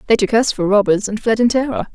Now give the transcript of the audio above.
They took us for robbers and fled in terror.